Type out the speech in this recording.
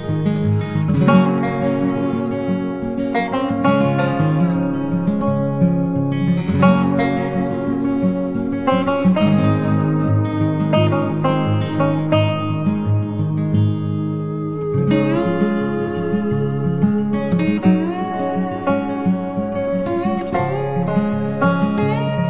(no speech)